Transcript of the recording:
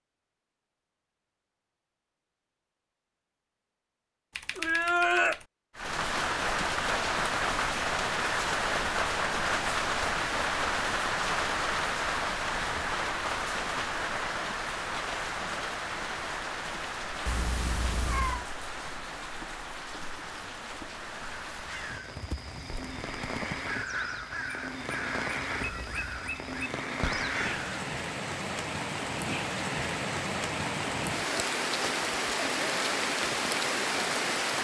(no speech)